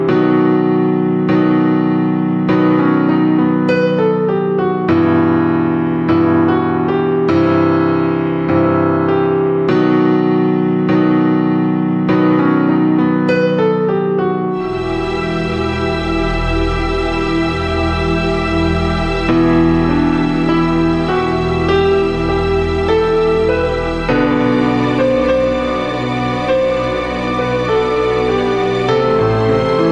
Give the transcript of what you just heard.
(no speech)